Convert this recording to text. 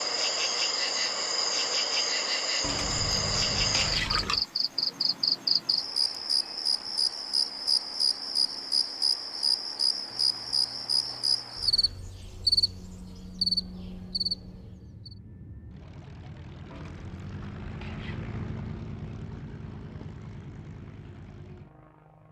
(no speech)